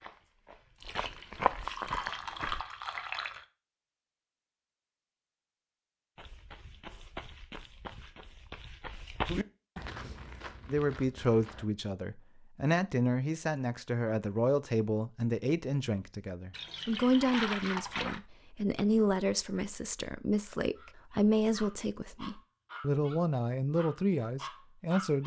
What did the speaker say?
They were betrothed to each other, and at dinner he sat next to her at the royal table, and they ate and drank together. I'm going down to Redmond's farm, and any letters from my sister, Miss Lake, I may as well take with me. Little One Eye and Little Three Eyes answered